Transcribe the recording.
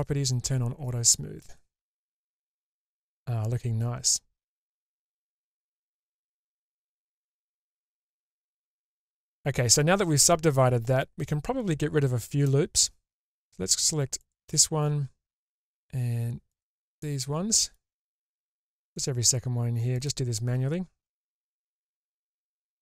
properties and turn on auto smooth. Looking nice. Okay, so now that we've subdivided that, we can probably get rid of a few loops. Let's select this one and these ones. Just every second one in here, just do this manually.